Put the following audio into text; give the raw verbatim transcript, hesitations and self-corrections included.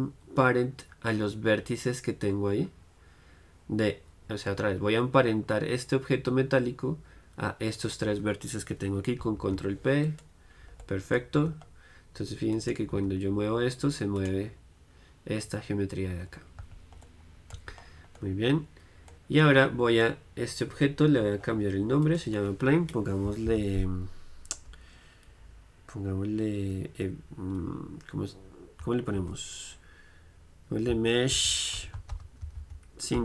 parent a los vértices que tengo ahí. De, o sea, otra vez voy a emparentar este objeto metálico a estos tres vértices que tengo aquí con control P. Perfecto. Entonces fíjense que cuando yo muevo esto se mueve esta geometría de acá. Muy bien. Y ahora voy a este objeto, le voy a cambiar el nombre, se llama plane, pongámosle, pongámosle, eh, ¿cómo, ¿cómo le ponemos? Pongámosle mesh